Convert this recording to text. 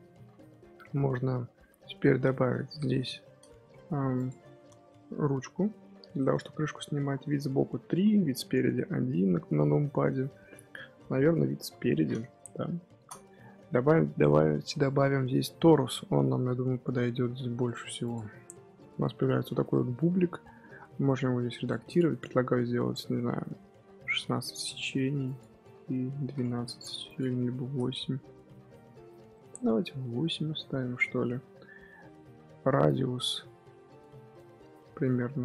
Можно теперь добавить здесь ручку, для того, чтобы крышку снимать. Вид сбоку 3, вид спереди 1 на нумпаде. Наверное, вид спереди, да. Добавим здесь торус. Он нам, я думаю, подойдет здесь больше всего. У нас появляется вот такой вот бублик. Можно его здесь редактировать. Предлагаю сделать, не знаю, 16 сечений и 12 сечений, либо 8. Давайте 8 оставим, что ли. Радиус примерно